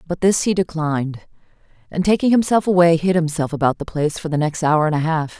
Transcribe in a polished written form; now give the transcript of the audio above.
But this he declined, and taking himself away, hid himself about the place for the next hour and a half.